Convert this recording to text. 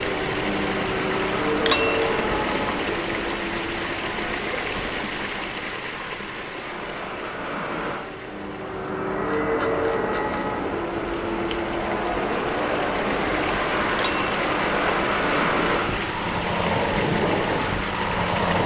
(no speech)